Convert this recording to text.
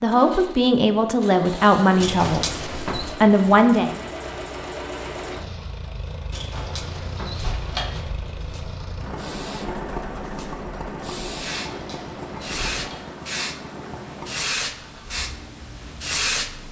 The hope of being able to live without money troubles, and of one day